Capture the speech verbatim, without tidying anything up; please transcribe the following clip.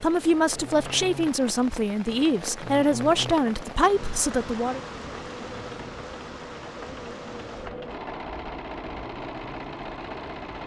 Some of you must have left shavings or something in the eaves, and it has washed down into the pipe so that the water...